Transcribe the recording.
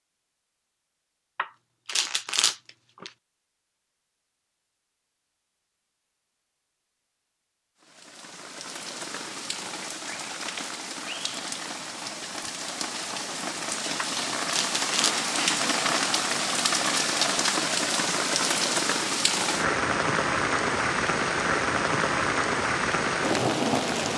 (no speech)